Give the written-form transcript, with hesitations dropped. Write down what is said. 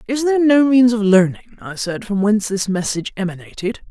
"Is there no means of learning," I said, "from whence this message emanated?"